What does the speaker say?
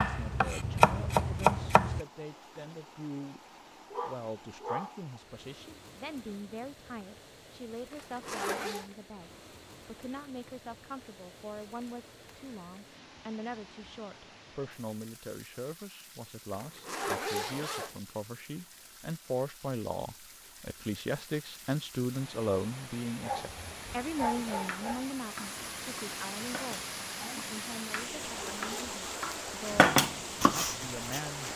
that they tended to, well, to strengthen his position. Then, being very tired, she laid herself down on the bed, but could not make herself comfortable, for one was too long and another too short. Personal military service was at last, after years of controversy, enforced by law, ecclesiastics and students alone being accepted. Every morning he went among the mountains to seek iron and gold, and sometime later the man